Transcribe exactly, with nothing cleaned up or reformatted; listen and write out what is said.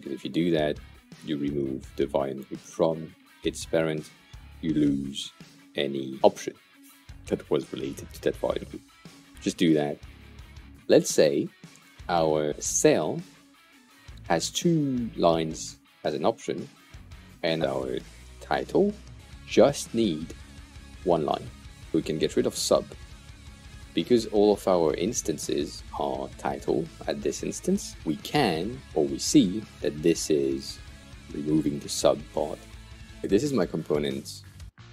And if you do that, you remove the Vion group from its parent, you lose any option that was related to that Vion group. Just do that. Let's say our cell has two lines as an option, and our title just need one line. We can get rid of sub. Because all of our instances are title at this instance, we can, or we see, that this is removing the sub part. This is my component